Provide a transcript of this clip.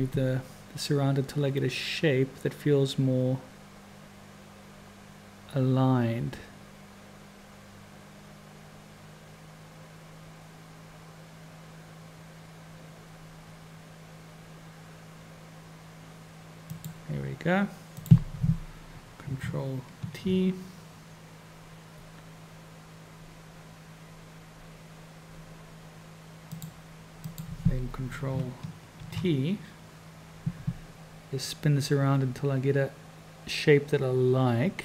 the surround until I get a shape that feels more aligned. There we go. Control T. Then Control T. Just spin this around until I get a shape that I like.